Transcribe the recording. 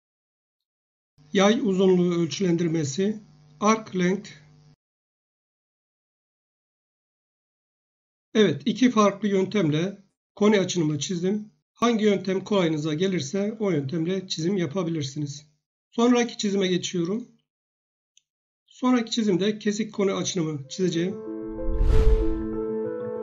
Yay uzunluğu ölçülendirmesi, arc length. Evet, iki farklı yöntemle koni açınımı çizdim. Hangi yöntem kolayınıza gelirse o yöntemle çizim yapabilirsiniz. Sonraki çizime geçiyorum. Sonraki çizimde kesik koni açınımı çizeceğim.